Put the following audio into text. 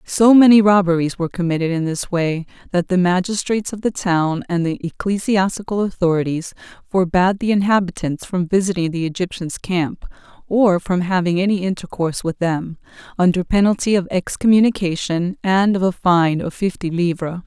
So many robberies were committed in this way that the magistrates of the town and the ecclesiastical authorities forbade the inhabitants from visiting the Egyptians' camp or from having any intercourse with them, under penalty of excommunication and of a fine of 50 livres.